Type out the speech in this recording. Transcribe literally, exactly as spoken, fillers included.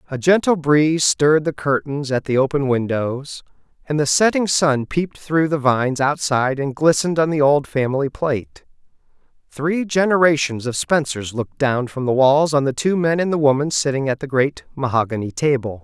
A gentle breeze stirred the curtains at the open windows, and the setting sun peeped through the vines outside and glistened on the old family plate. Three generations of Spencers looked down from the walls on the two men and the woman sitting at the great mahogany table.